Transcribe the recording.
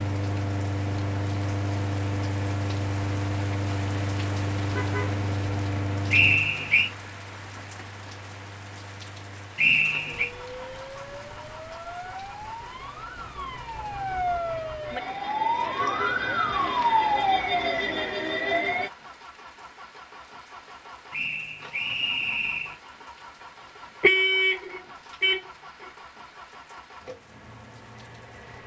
(no speech)